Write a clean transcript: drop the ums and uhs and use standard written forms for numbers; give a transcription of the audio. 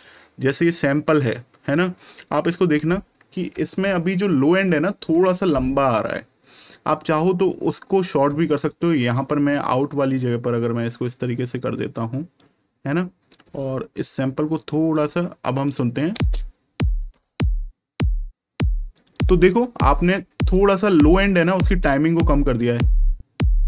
जैसे ये सैंपल है ना, आप इसको देखना कि इसमें अभी जो लो एंड है ना थोड़ा सा लंबा आ रहा है। आप चाहो तो उसको शॉर्ट भी कर सकते हो। यहाँ पर मैं आउट वाली जगह पर अगर मैं इसको इस तरीके से कर देता हूँ, है ना, और इस सैंपल को थोड़ा सा अब हम सुनते हैं, तो देखो आपने थोड़ा सा लो एंड है ना उसकी टाइमिंग को कम कर दिया है।